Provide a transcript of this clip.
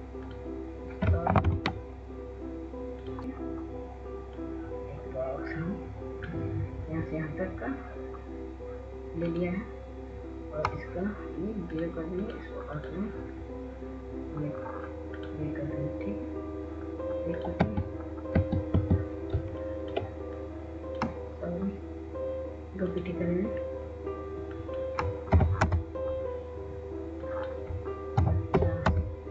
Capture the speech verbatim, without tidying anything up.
Box है, यहाँ से यहाँ तक का ले लिया है और इसका ये जीरो कर देंगे, इसको आठ में ये ये कर देंगे। ठीक है, देख सकते हैं दो पीटी करेंगे।